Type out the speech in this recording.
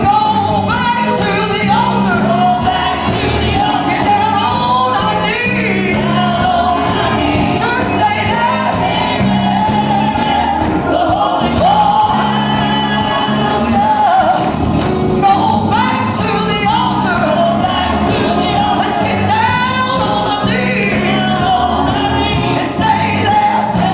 (no speech)